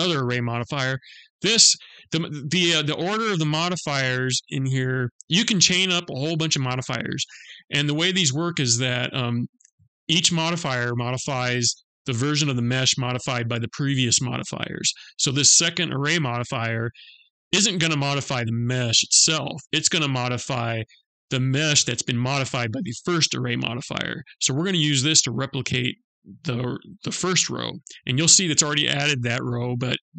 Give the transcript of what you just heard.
other array modifier. The order of the modifiers in here, you can chain up a whole bunch of modifiers. And the way these work is that each modifier modifies the version of the mesh modified by the previous modifiers. So this second array modifier isn't going to modify the mesh itself. It's going to modify the mesh that's been modified by the first array modifier. So we're going to use this to replicate the first row. And you'll see that's already added that row, but